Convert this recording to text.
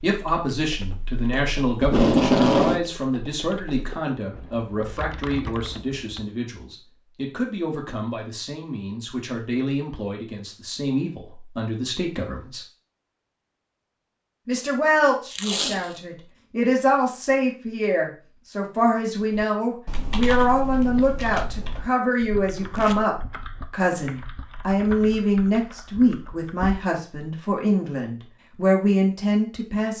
If opposition to the national government should arise from the disorderly conduct of refractory or seditious individuals, it could be overcome by the same means which are daily employed against the same evil under the state governments. "Mr. Welch," he shouted, "it is all safe here. So far as we know, we are all on the lookout to cover you as you come up. Cousin, I am leaving next week with my husband for England, where we intend to pass